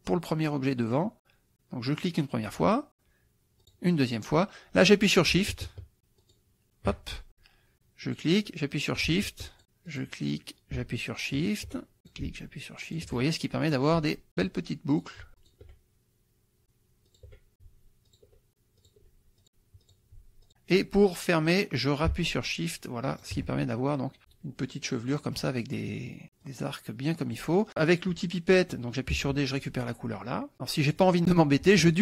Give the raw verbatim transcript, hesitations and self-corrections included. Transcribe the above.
pour le premier objet devant. Donc je clique une première fois, une deuxième fois. Là j'appuie sur Shift. Hop. Je clique, j'appuie sur Shift. Je clique, j'appuie sur Shift. Je clique, j'appuie sur Shift. Vous voyez, ce qui permet d'avoir des belles petites boucles. Et pour fermer, je rappuie sur Shift. Voilà, ce qui permet d'avoir donc une petite chevelure comme ça avec des, des arcs bien comme il faut. Avec l'outil pipette, donc j'appuie sur D, je récupère la couleur là. Alors si j'ai pas envie de m'embêter, je